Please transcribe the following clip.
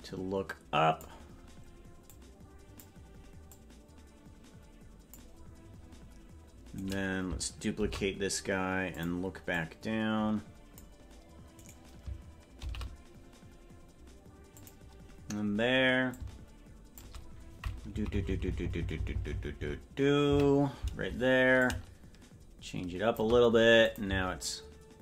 to look up. And then let's duplicate this guy and look back down. And there. Right there. Change it up a little bit. Now it's